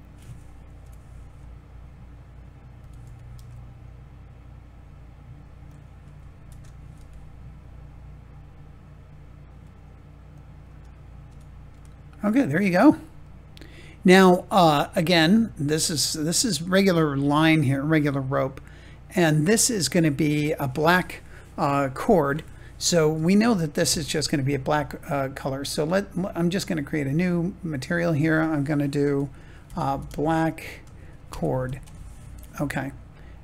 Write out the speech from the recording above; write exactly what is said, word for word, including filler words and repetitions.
Okay, there you go. Now, uh, again, this is this is regular line here, regular rope, and this is going to be a black uh, cord. So we know that this is just going to be a black uh, color. So let I'm just going to create a new material here. I'm going to do uh, black cord. Okay.